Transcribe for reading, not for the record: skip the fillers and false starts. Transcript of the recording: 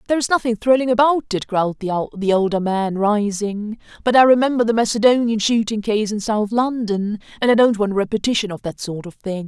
"There's nothing thrilling about it," growled the older man, rising. "But I remember the Macedonian shooting case in South London, and I don't want a repetition of that sort of thing."